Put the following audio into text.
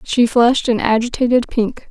She flushed an agitated pink.